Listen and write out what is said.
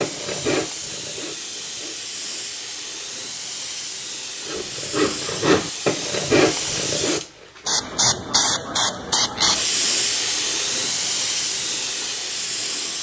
(no speech)